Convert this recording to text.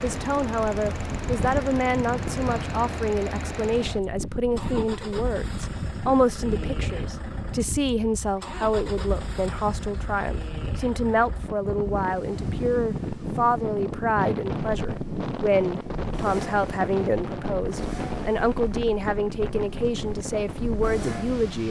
His tone, however, was that of a man not so much offering an explanation as putting a thing into words, almost into pictures, to see himself how it would look in hostile triumph, seemed to melt for a little while into pure fatherly pride and pleasure, when, Tom's health having been proposed, and Uncle Dean having taken occasion to say a few words of eulogy